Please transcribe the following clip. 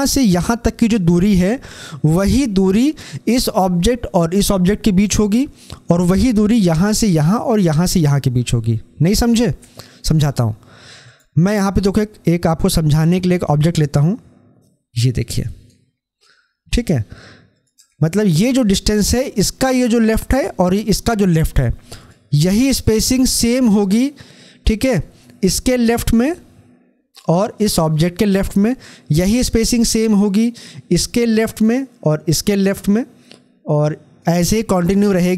से यहाँ तक की जो दूरी है वही दूरी इस ऑब्जेक्ट और इस ऑब्जेक्ट के बीच होगी और वही दूरी यहाँ से यहाँ और यहाँ से यहाँ के बीच होगी। नहीं समझे? समझाता हूँ मैं। यहाँ पे देखो एक आपको समझाने के लिए एक ऑब्जेक्ट लेता हूँ, ये देखिए, ठीक है। मतलब ये जो डिस्टेंस है इसका ये जो लेफ़्ट है और इसका जो लेफ़्ट है, यही स्पेसिंग सेम होगी, ठीक है। इसके लेफ़्ट में और इस ऑब्जेक्ट के लेफ़्ट में यही स्पेसिंग सेम होगी, इसके लेफ़्ट में और इसके लेफ़्ट में, और ऐसे ही कंटिन्यू रहेगी।